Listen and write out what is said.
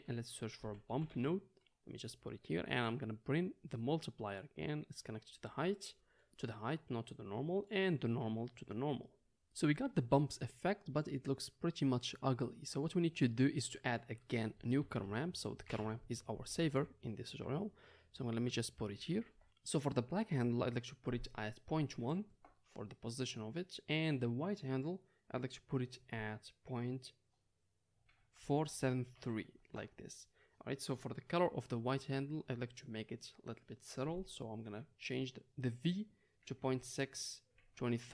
and let's search for a bump node. Let me just put it here, and I'm gonna bring the multiplier again. It's connected to the height, not to the normal, and the normal to the normal. So we got the bumps effect, but it looks pretty much ugly. So what we need to do is to add again a new curve ramp. So the curve ramp is our saver in this tutorial. So let me just put it here. So for the black handle, I'd like to put it at 0.1 for the position of it, and the white handle, I'd like to put it at 0.473, like this. Alright, so for the color of the white handle, I'd like to make it a little bit subtle. So I'm gonna change the V to 0.623,